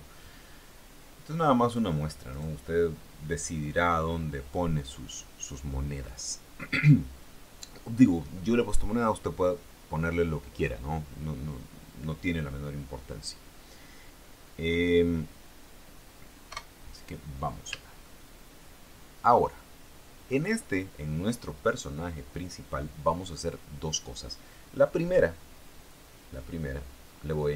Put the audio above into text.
Esto es nada más una muestra, ¿no? Usted decidirá dónde pone sus monedas. Digo, yo le he puesto moneda, usted puede ponerle lo que quiera, ¿no? No tiene la menor importancia. Así que vamos a ahora, en nuestro personaje principal vamos a hacer dos cosas. La primera le voy a